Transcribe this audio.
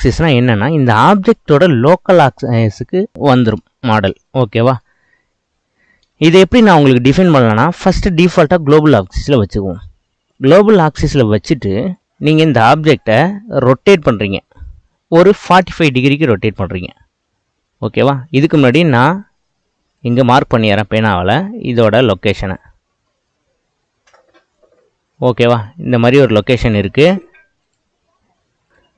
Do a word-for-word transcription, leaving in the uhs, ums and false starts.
ஆக்சிஸ்னா என்னன்னா இந்த ஆப்ஜெக்டோட லோக்கல் ஆக்சிஸ்க்கு வந்துடும் மாடல். ஓகேவா? இது எப்படி நான் உங்களுக்கு டிஃபைன் பண்ணலாம்னா ஃபஸ்ட்டு டிஃபால்ட்டாக குளோபல் ஆக்சிஸில் வச்சுக்குவோம். குளோபல் ஆக்சிஸில் வச்சுட்டு நீங்கள் இந்த ஆப்ஜெக்டை ரொட்டேட் பண்ணுறீங்க, ஒரு ஃபார்ட்டி ஃபைவ் டிகிரிக்கு ரொட்டேட் பண்ணுறீங்க. ஓகேவா? இதுக்கு முன்னாடி நான் இங்கே மார்க் பண்ணிடுறேன் பேனாவில் இதோட லொக்கேஷனை. ஓகேவா? இந்த மாதிரி ஒரு லொக்கேஷன் இருக்குது.